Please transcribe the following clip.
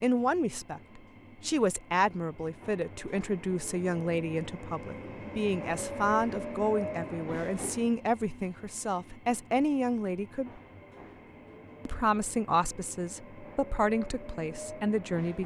In one respect, she was admirably fitted to introduce a young lady into public, being as fond of going everywhere and seeing everything herself as any young lady could. Promising auspices, the parting took place and the journey began.